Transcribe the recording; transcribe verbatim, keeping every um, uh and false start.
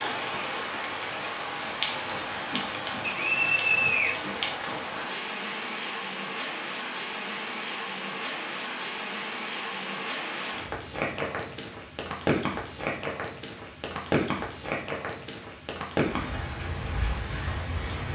(no speech)